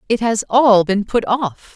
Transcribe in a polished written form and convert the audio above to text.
It has all been put off.